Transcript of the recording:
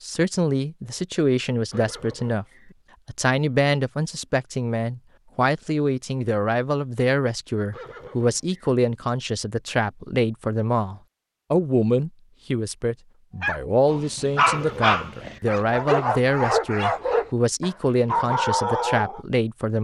Certainly, the situation was desperate enough. A tiny band of unsuspecting men, quietly awaiting the arrival of their rescuer, who was equally unconscious of the trap laid for them all. "A woman," he whispered. "By all the saints in the calendar." The arrival of their rescuer, who was equally unconscious of the trap laid for them